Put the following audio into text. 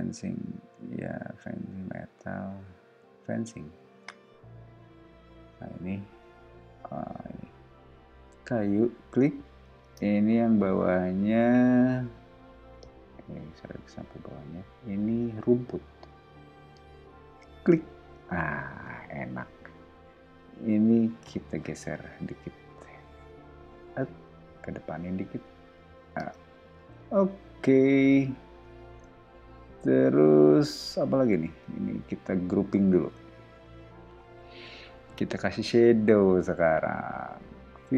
fencing, ya fencing metal, fencing. Nah ini kayu, klik. Ini yang bawahnya, sampai bawahnya. Ini rumput, klik. Enak. Ini kita geser dikit, ke depanin dikit. Oke. Terus apa lagi nih? Ini kita grouping dulu. Kita kasih shadow sekarang.